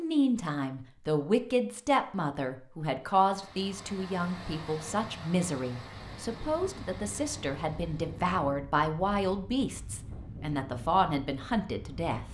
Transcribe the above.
Meantime, the wicked stepmother, who had caused these two young people such misery, supposed that the sister had been devoured by wild beasts, and that the fawn had been hunted to death.